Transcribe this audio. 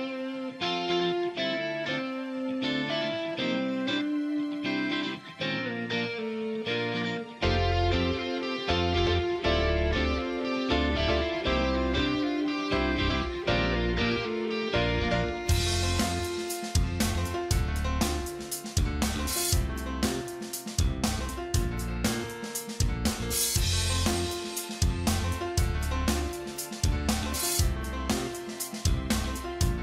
(no speech)